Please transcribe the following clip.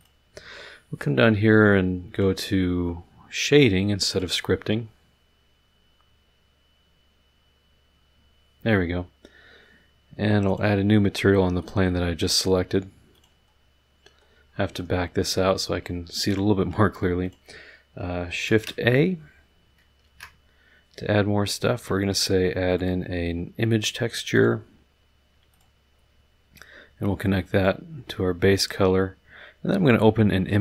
We'll come down here and go to shading instead of scripting. There we go. And I'll add a new material on the plane that I just selected. I have to back this out so I can see it a little bit more clearly. Shift A to add more stuff. We're going to say add in an image texture, and we'll connect that to our base color. And then I'm going to open an image